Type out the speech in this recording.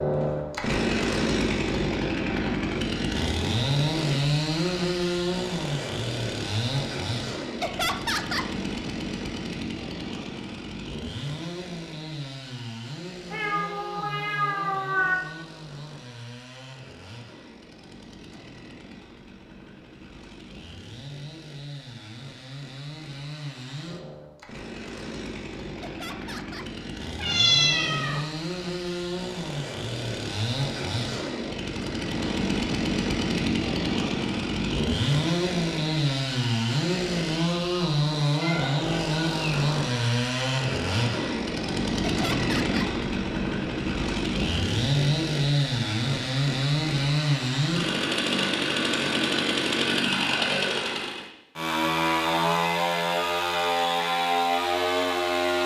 (no speech)